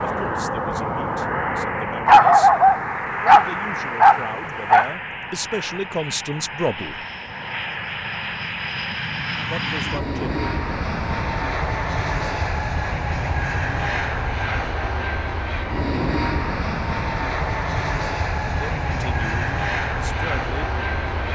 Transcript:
Of course, there was a meet, something like this. All the usual crowd were there, especially Constance Broddle. That was one general. Then continued, as firmly